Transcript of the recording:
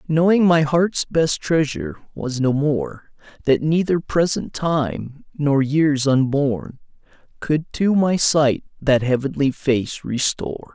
knowing my heart's best treasure was no more, that neither present time nor years unborn could to my sight that heavenly face restore.